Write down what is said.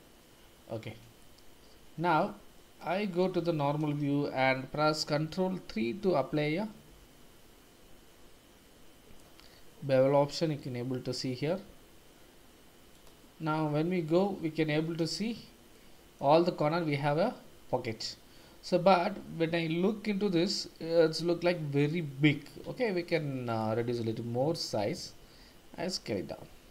Okay, now I go to the normal view and press Ctrl 3 to apply a bevel option. You can able to see here. Now when we go, we can able to see all the corner we have a pocket. So but when I look into this, it's look like very big. Okay, we can reduce a little more size and scale it down.